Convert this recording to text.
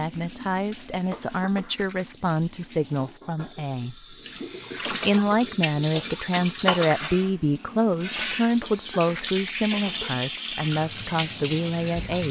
magnetized and its armature respond to signals from A. In like manner, if the transmitter at B be closed, current would flow through similar parts and thus cause the relay at A